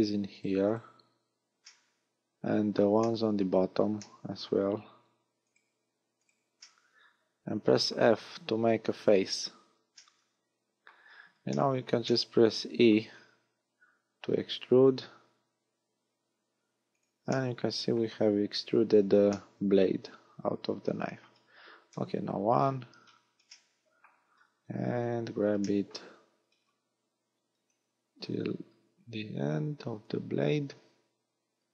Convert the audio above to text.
is in here, and the ones on the bottom as well, and press F to make a face. And now you can just press E to extrude, and you can see we have extruded the blade out of the knife. Okay, now one, and grab it till the end of the blade.